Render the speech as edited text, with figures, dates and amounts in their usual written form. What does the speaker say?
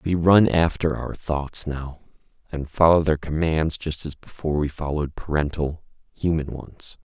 We run after our thoughts now and follow their commands just as before we followed parental, human ones.